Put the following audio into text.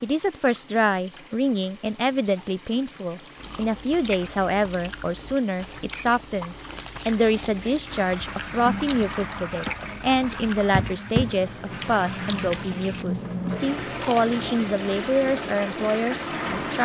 It is at first dry, ringing, and evidently painful. In a few days, however, or sooner, it softens, and there is a discharge of frothy mucus with it, and, in the latter stages, of pus and ropy mucus. See, coalitions of laborers or employers,